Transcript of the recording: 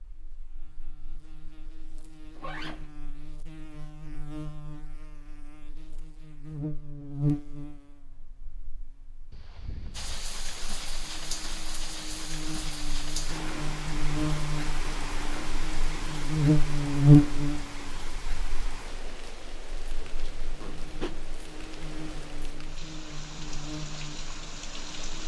(no speech)